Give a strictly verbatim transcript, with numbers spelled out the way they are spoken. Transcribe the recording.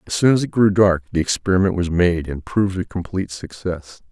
As soon as it grew dark, the experiment was made and proved a complete success.